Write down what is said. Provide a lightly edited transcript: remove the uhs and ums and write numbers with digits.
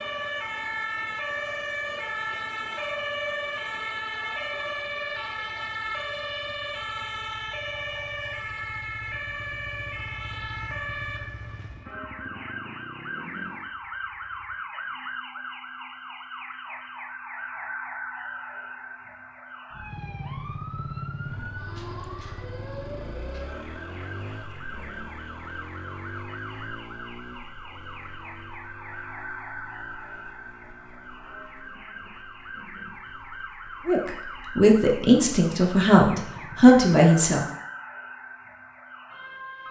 Look, with the instinct of a hound, hunting by himself.